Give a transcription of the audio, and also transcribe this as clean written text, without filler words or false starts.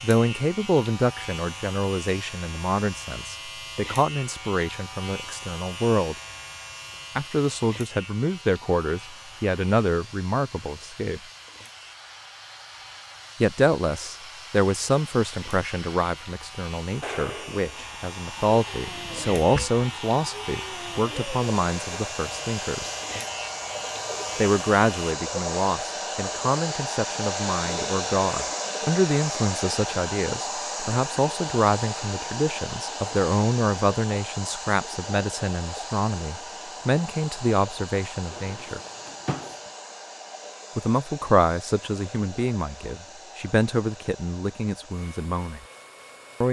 Though incapable of induction or generalization in the modern sense, they caught an inspiration from the external world. After the soldiers had removed their quarters, he had another remarkable escape. Yet doubtless, there was some first impression derived from external nature, which, as in mythology, so also in philosophy, worked upon the minds of the first thinkers. They were gradually becoming lost in a common conception of mind or God, under the influence of such ideas, perhaps also deriving from the traditions of their own or of other nations' scraps of medicine and astronomy. Men came to the observation of nature. With a muffled cry, such as a human being might give, she bent over the kitten, licking its wounds and moaning.